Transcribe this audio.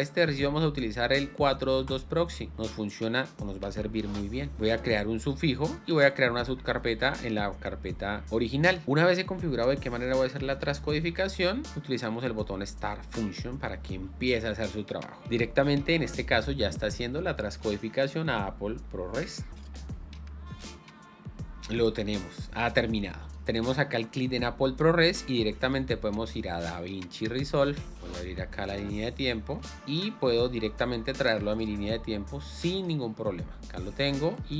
Este ejercicio vamos a utilizar el 422 proxy. Nos funciona o nos va a servir muy bien. Voy a crear un subfijo y voy a crear una subcarpeta en la carpeta original. Una vez he configurado de qué manera voy a hacer la transcodificación, utilizamos el botón Start Function para que empiece a hacer su trabajo. Directamente en este caso ya está haciendo la transcodificación a Apple ProRes. Lo tenemos, ha terminado. Tenemos acá el clic en Apple ProRes y directamente podemos ir a DaVinci Resolve. Voy a abrir acá la línea de tiempo y puedo directamente traerlo a mi línea de tiempo sin ningún problema. Acá lo tengo y